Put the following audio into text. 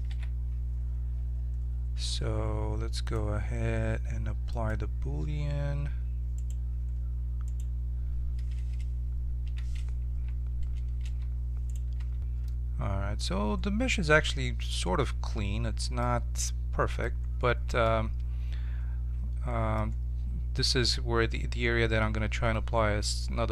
So let's go ahead and apply the Boolean. Alright, so the mesh is actually sort of clean. It's not perfect, but this is where the area that I'm going to try and apply is another